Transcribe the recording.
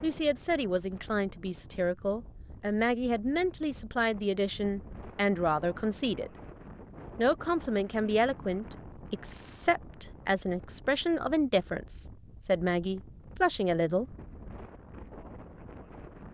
Lucy had said he was inclined to be satirical, and Maggie had mentally supplied the addition, and rather conceded. No compliment can be eloquent, except as an expression of indifference, said Maggie, flushing a little.